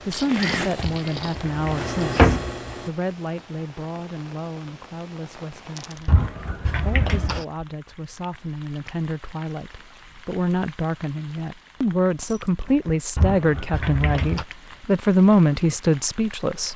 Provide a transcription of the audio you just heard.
The sun had set more than half an hour since. The red light lay broad and low in the cloudless western heaven. All visible objects were softening in the tender twilight, but were not darkening yet. Words so completely staggered Captain Wragge that for the moment he stood speechless.